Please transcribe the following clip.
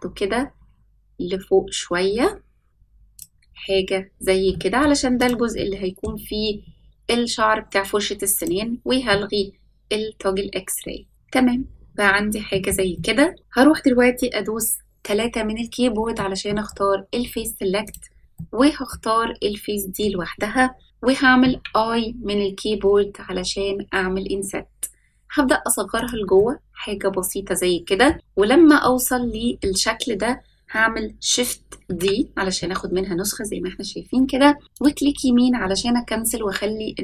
كده لفوق شوية حاجة زي كده، علشان ده الجزء اللي هيكون فيه الشعر بتاع فرشة السنان وهلغي التوجل اكس راي. تمام، بقى عندي حاجة زي كده. هروح دلوقتي ادوس 3 من الكيبورد علشان اختار الفيس سيلكت، وهختار الفيس دي لوحدها، وهعمل اي من الكيبورد علشان اعمل انسات. هبدأ اصغرها لجوه حاجة بسيطة زي كده، ولما اوصل للشكل ده هعمل شيفت دي علشان اخد منها نسخة زي ما احنا شايفين كده، وكليك يمين علشان اكنسل واخلي